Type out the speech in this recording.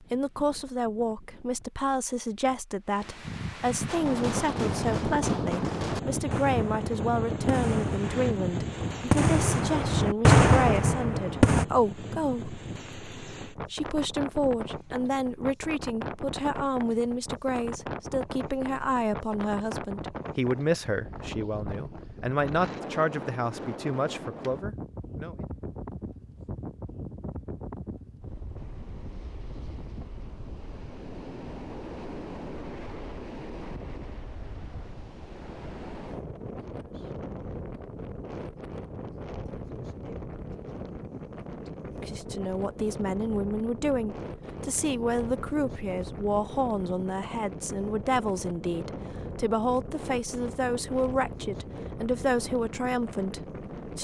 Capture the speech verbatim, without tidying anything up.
In the course of their walk, Mister Palliser suggested that, as things were settled so pleasantly, Mister Grey might as well return with them to England, and to this suggestion Mister Grey assented. "Oh, go!" She pushed him forward, and then, retreating, put her arm within Mister Grey's, still keeping her eye upon her husband. He would miss her, she well knew, and might not the charge of the house be too much for Clover? No. To know what these men and women were doing, to see whether the croupiers wore horns on their heads and were devils indeed, to behold the faces of those who were wretched and of those who were triumphant,